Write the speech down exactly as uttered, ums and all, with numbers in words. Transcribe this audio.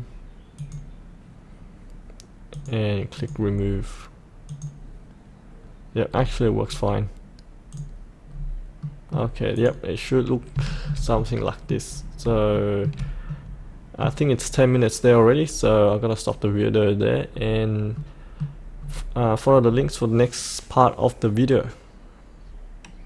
and click remove. Yep, actually it works fine. Okay, yep, it should look something like this. So I think it's ten minutes there already, so I'm gonna stop the video there and uh, follow the links for the next part of the video.